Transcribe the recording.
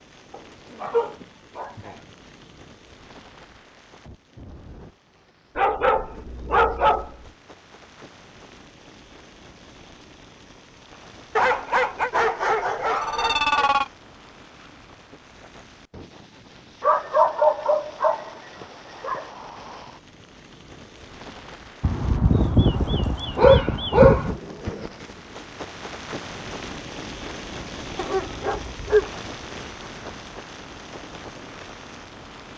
(no speech)